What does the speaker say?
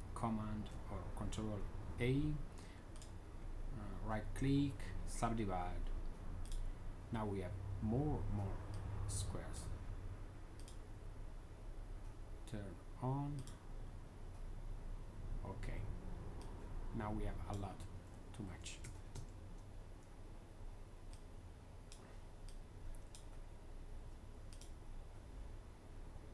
Command or Control A, right click, subdivide. Now we have more squares. Turn on. Okay, now we have a lot, too much.